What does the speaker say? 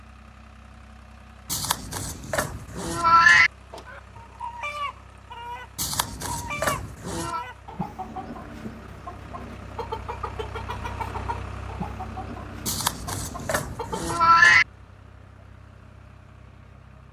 (no speech)